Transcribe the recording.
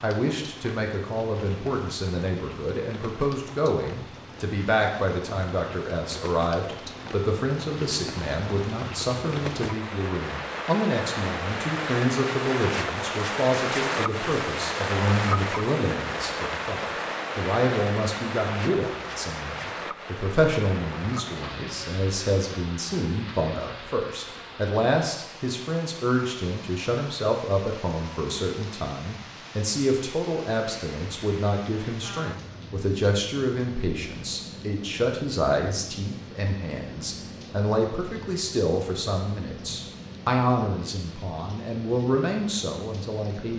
I wished to make a call of importance in the neighborhood and proposed going, to be back by the time Dr. S. arrived, but the friends of the sick man would not suffer me to leave the room. On the next morning, 2 friends of the belligerents were closeted for the purpose of arranging the preliminaries for the fight. The rival must be gotten rid of somehow. The professional means was, as has been seen, thought of first. At last, his friends urged him to shut himself up at home for a certain time, and see if total abstinence would not give him strength. With a gesture of impatience, he shut his eyes, teeth, and hands, and lay perfectly still for some minutes. My honor is in pawn, and will remain so until I pay